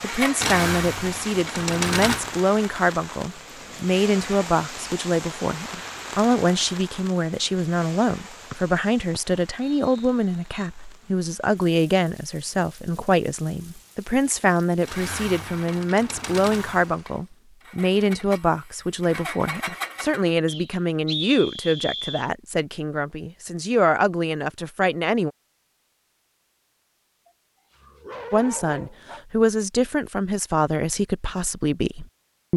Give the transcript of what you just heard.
The prince found that it proceeded from an immense glowing carbuncle, made into a box which lay before him. All at once she became aware that she was not alone, for behind her stood a tiny old woman in a cap, who was as ugly again as herself, and quite as lame. The prince found that it proceeded from an immense glowing carbuncle, made into a box which lay before him. "Certainly it is becoming in you to object to that," said King Grumpy, "since you are ugly enough to frighten anyone." One son, who was as different from his father as he could possibly be.